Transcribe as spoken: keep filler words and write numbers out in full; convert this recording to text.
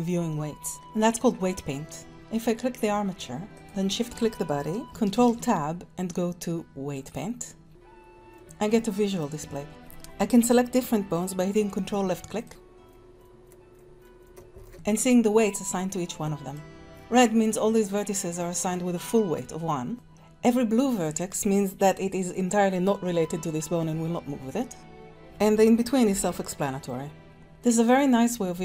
viewing weights, and that's called weight paint. If I click the armature, then shift click the body, control tab and go to weight paint, I get a visual display. I can select different bones by hitting control left click and seeing the weights assigned to each one of them. Red means all these vertices are assigned with a full weight of one. Every blue vertex means that it is entirely not related to this bone and will not move with it. And the in-between is self-explanatory. This is a very nice way of